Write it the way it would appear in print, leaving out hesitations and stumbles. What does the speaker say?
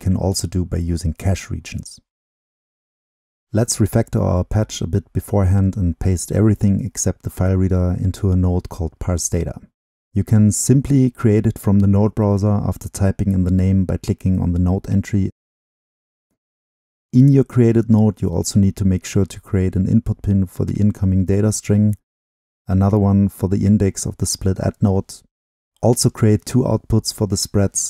can also do by using cache regions. Let's refactor our patch a bit beforehand and paste everything except the file reader into a node called parse_data. You can simply create it from the node browser after typing in the name by clicking on the node entry. In your created node, you also need to make sure to create an input pin for the incoming data string, another one for the index of the split at node. Also create 2 outputs for the spreads,